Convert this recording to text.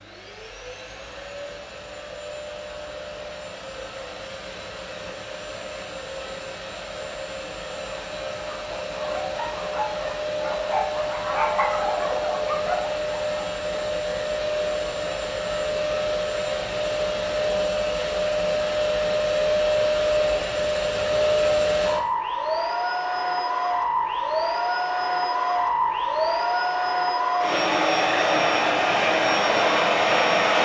(no speech)